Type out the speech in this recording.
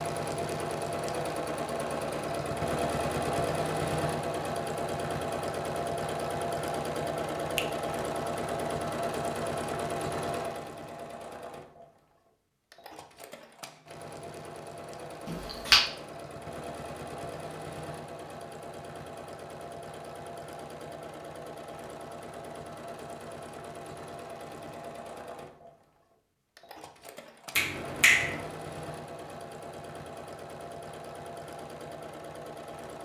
(no speech)